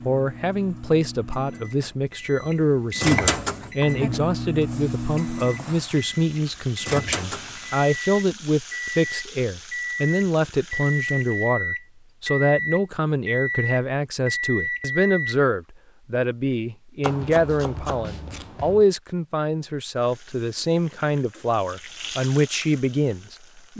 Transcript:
or having placed a pot of this mixture under a receiver and exhausted it with a pump of Mr. Smeaton's construction, I filled it with fixed air, and then left it plunged under water, so that no common air could have access to it. It has been observed that a bee, in gathering pollen, always confines herself to the same kind of flower on which she begins,